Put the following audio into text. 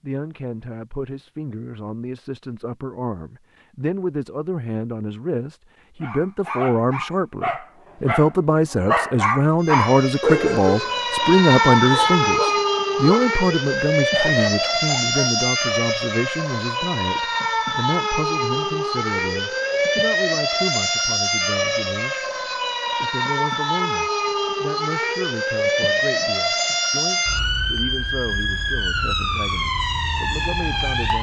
The Uncantab put his fingers on the assistant's upper arm. Then, with his other hand on his wrist, he bent the forearm sharply and felt the biceps, as round and hard as a cricket ball, spring up under his fingers. The only part of Montgomery's training which came within the doctor's observation was his diet, and that puzzled him considerably. He could not rely too much upon his advantage in age. But then there was the lameness. That must surely count for a great deal. Joints? But even so, he was still a tough antagonist. But Montgomery had found his